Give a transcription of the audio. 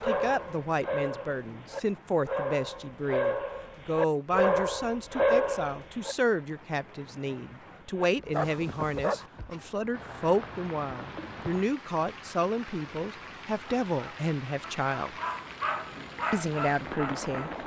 Take up the white man's burden, send forth the best ye breed. Go, bind your sons to exile, to serve your captives' need. To wait in heavy harness on fluttered folk and wild, your new-caught sullen peoples, half devil and half child. Teasing it out of Prudy's hair.